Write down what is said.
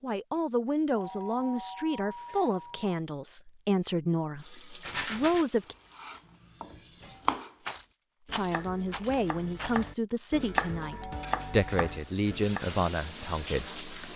"Why, all the windows along the street are full of candles," answered Nora. "Rows of piled on his way when he comes through the city tonight." Decorated Legion of Honor, Tonkin.